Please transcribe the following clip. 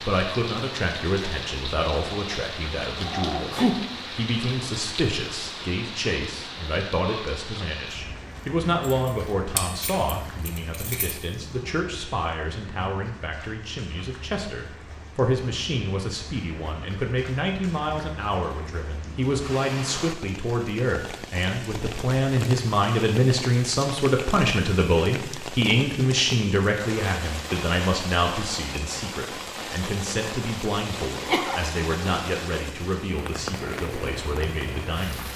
But I could not attract your attention without also attracting that of the jeweler. He became suspicious, gave chase, and I thought it best to vanish. It was not long before Tom saw, looming up in the distance, the church spires and towering factory chimneys of Chester. For his machine was a speedy one and could make 90 miles an hour when driven. He was gliding swiftly toward the earth, and with the plan in his mind of administering some sort of punishment to the bully, he aimed the machine directly at him, but then I must now proceed in secret, and consent to be blindfolded, as they were not yet ready to reveal the secret of the place where they made the diamond.